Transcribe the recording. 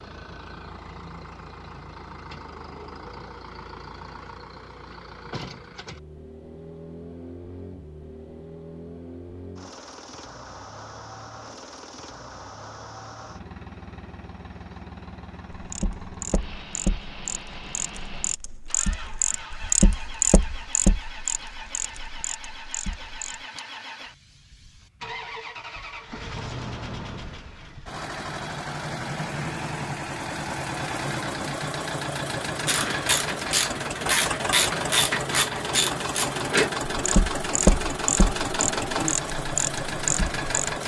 (no speech)